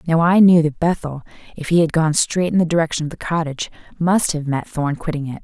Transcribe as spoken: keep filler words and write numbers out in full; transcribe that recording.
Now I knew that Bethel, if he had gone straight in the direction of the cottage, must have met Thorn quitting it.